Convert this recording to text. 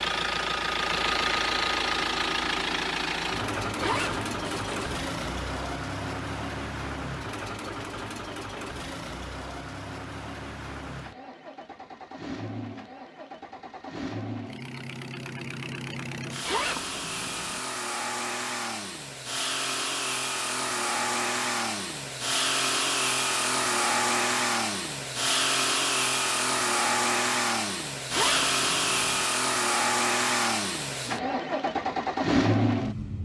(no speech)